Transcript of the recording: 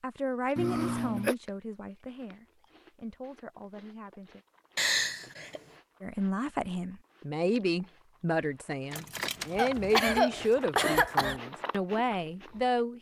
After arriving at his home, he showed his wife the hair and told her all that had happened to her and laugh at him. Maybe, muttered Sam. And maybe we should have been friends. In a way, though